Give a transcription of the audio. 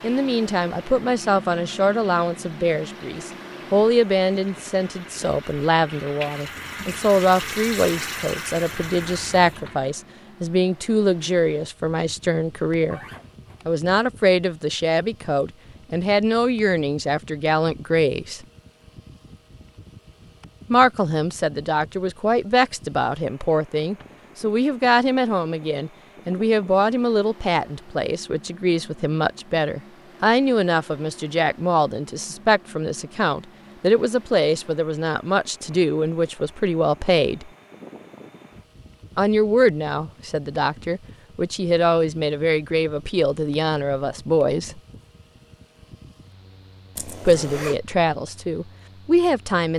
In the meantime, I put myself on a short allowance of bear's grease, wholly abandoned scented soap and lavender water, and sold off 3 waistcoats at a prodigious sacrifice as being too luxurious for my stern career. I was not afraid of the shabby coat, and had no yearnings after gallant graves. Markleham, said the doctor, was quite vexed about him, poor thing, so we have got him at home again, and we have bought him a little patent place, which agrees with him much better. I knew enough of Mr. Jack Maldon to suspect from this account that it was a place where there was not much to do, and which was pretty well paid. On your word now, said the doctor, which he had always made a very grave appeal to the honor of us boys, inquisitively at Traddles, too. We have time